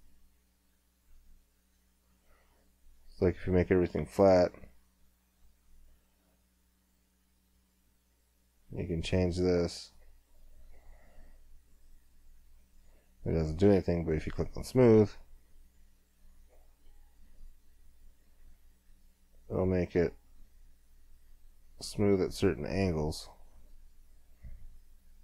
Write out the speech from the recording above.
It's like if you make everything flat, you can change this. It doesn't do anything, but if you click on smooth, it'll make it smooth at certain angles.